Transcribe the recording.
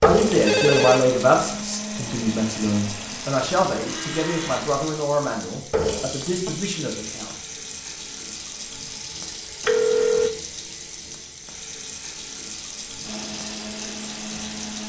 Wednesday, Bill Wiley advances into Macedonia, and Ashave, together with my brother-in-law Emmanuel, at the disposition of the Count.